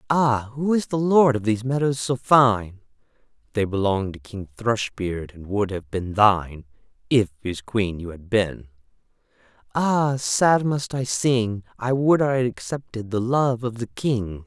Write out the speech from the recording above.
Ah, who is the lord of these meadows so fine? They belong to King Thrushbeard, and would have been thine, if his queen you had been. Ah, sad must I sing, I would I had accepted the love of the king.